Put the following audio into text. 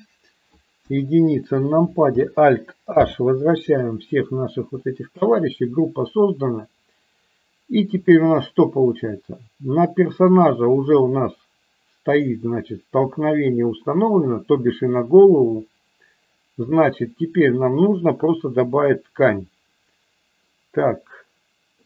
единица на нампаде Alt-H. Возвращаем всех наших вот этих товарищей. Группа создана. И теперь у нас что получается? На персонажа уже у нас стоит, значит, столкновение установлено, то бишь и на голову. Значит, теперь нам нужно просто добавить ткань. Так,